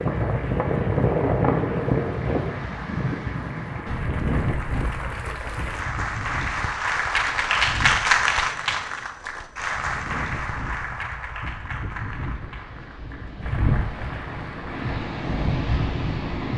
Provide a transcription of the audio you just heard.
(no speech)